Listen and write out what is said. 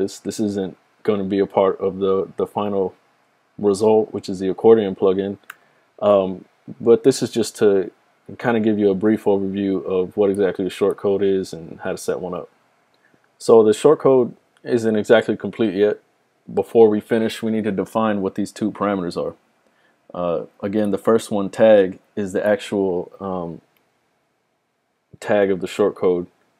This isn't going to be a part of the final result, which is the accordion plugin. But this is just to kind of give you a brief overview of what exactly the shortcode is and how to set one up. So the shortcode isn't exactly complete yet. Before we finish, we need to define what these two parameters are. Again, the first one, tag, is the actual tag of the shortcode